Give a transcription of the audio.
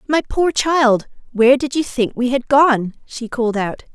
"My poor child, where did you think we had gone?" she called out.